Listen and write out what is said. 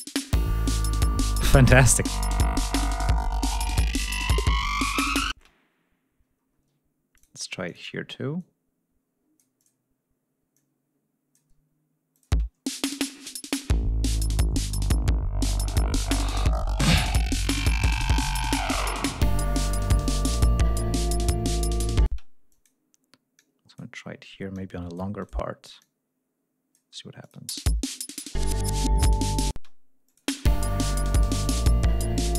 Fantastic. Let's try it here too. Try it here, maybe on a longer part. See what happens.